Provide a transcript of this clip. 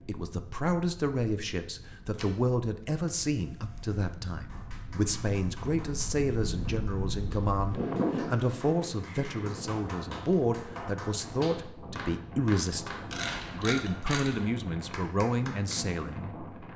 It was the proudest array of ships that the world had ever seen up to that time, with Spain's greatest sailors and generals in command, and a force of veteran soldiers aboard that was thought to be irresistible. Great and permanent amusements were rowing and sailing.